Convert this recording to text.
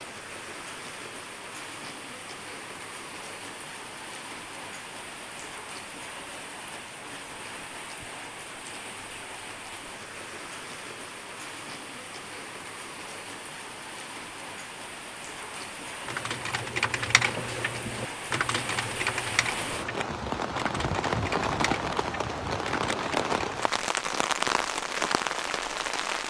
(no speech)